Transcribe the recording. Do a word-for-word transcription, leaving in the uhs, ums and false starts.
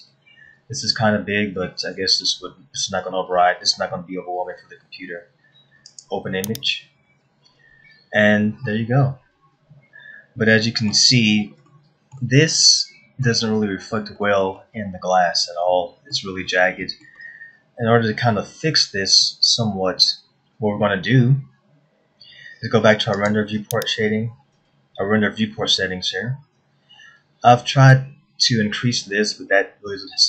This is kind of big, but I guess this would this is not going to override. This is not going to be overwhelming for the computer. Open image, and there you go. But as you can see, this doesn't really reflect well in the glass at all. It's really jagged. In order to kind of fix this somewhat, what we're going to do is go back to our render viewport shading, our render viewport settings here. I've tried to increase this, but that really